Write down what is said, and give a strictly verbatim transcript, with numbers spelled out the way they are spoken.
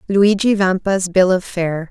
Luigi Vampa's Bill of Fare.